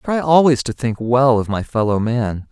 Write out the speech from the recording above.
Try always to think well of my fellow man,